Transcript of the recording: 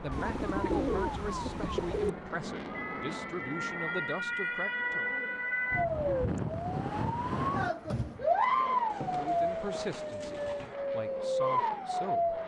The mathematical parts are especially impressive. Distribution of the dust of Krakatoa. Truth and persistency, like soft soap